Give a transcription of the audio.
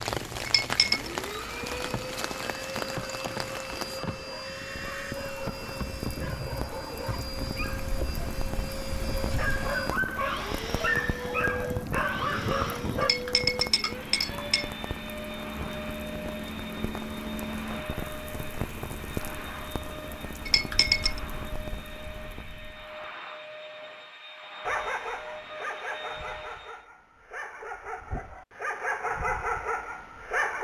(no speech)